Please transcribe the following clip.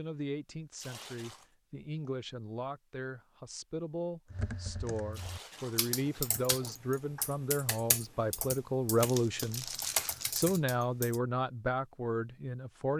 of the 18th century, the English unlocked their hospitable store for the relief of those driven from their homes by political revolution. So now they were not backward in affording